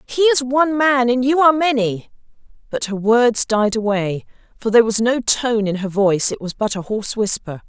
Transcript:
"He is one man and you are many." But her words died away, for there was no tone in her voice, it was but a hoarse whisper.